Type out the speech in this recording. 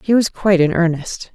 He was quite in earnest.